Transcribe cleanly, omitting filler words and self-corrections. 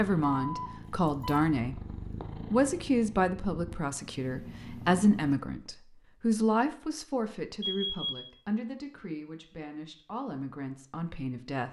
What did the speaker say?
Evermond, called Darnay, was accused by the public prosecutor as an emigrant, whose life was forfeit to the Republic under the decree which banished all emigrants on pain of death.